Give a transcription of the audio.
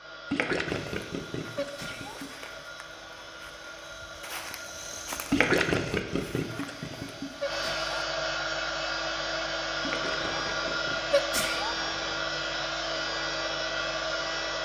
(no speech)